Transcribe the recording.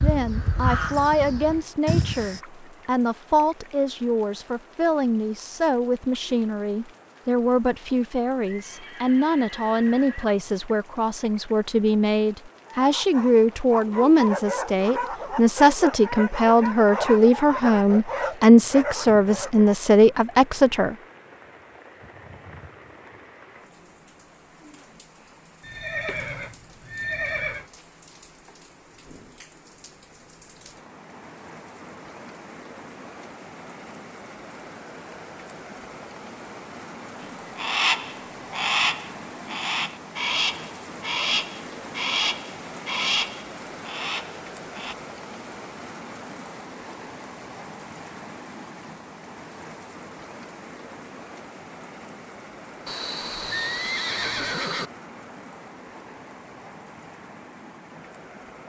Then I fly against nature, and the fault is yours for filling me so with machinery." There were but few ferries, and none at all in many places where crossings were to be made. As she grew toward woman's estate, necessity compelled her to leave her home and seek service in the city of Exeter.